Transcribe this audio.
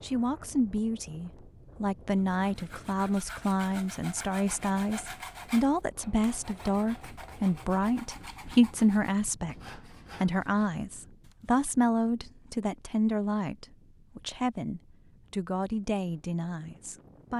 She walks in beauty, like the night of cloudless climes and starry skies, and all that's best of dark and bright mutes in her aspect, and her eyes, thus mellowed to that tender light, which heaven to gaudy day denies.